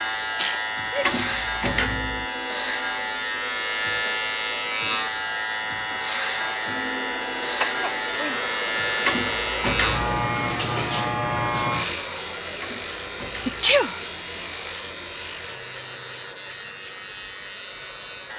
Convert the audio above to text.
Uy, achoo!